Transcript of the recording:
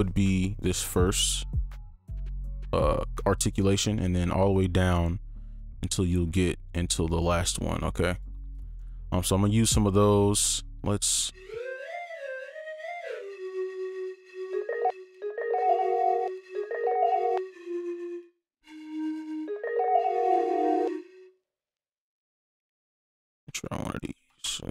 would be this first articulation, and then all the way down until you'll get into the last one. Okay, so I'm gonna use some of those. Let's try one of these.